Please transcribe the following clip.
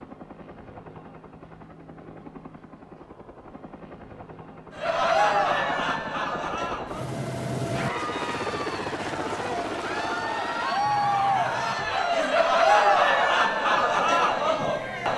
(no speech)